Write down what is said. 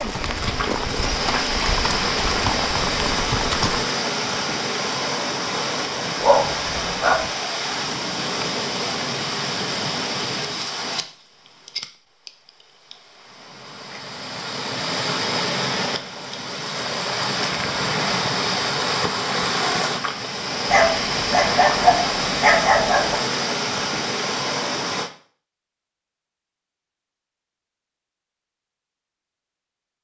(no speech)